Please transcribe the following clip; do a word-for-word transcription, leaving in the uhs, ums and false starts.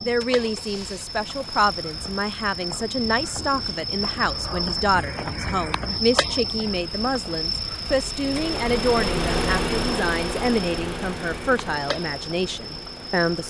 There really seems a special providence in my having such a nice stock of it in the house when his daughter comes home. Miss Chicky made the muslins, festooning and adorning them after designs emanating from her fertile imagination. Found the